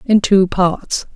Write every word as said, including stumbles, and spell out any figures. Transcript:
in two parts.